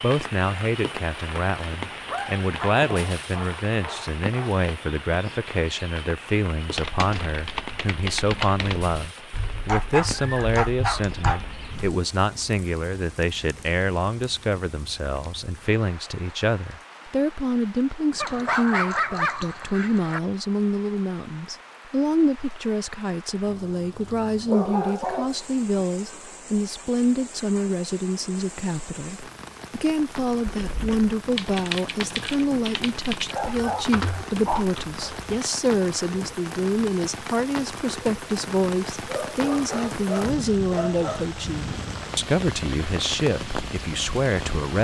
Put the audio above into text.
Both now hated Captain Rattlin, and would gladly have been revenged in any way for the gratification of their feelings upon her whom he so fondly loved. With this similarity of sentiment, it was not singular that they should ere long discover themselves in feelings to each other. Thereupon a dimpling, sparkling lake backed up 20 miles among the little mountains. Along the picturesque heights above the lake would rise in beauty the costly villas and the splendid summer residences of capital. Again followed that wonderful bow as the colonel lightly touched the pale cheek of the poetess. "Yes, sir," said Mr. Boone in his heartiest prospectus voice, "things have been noising around Okochee. Discover to you his ship, if you swear to a